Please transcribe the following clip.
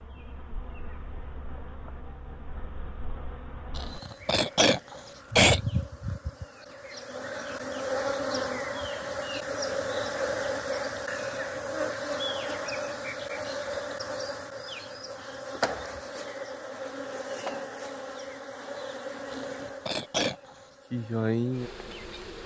Que joinha.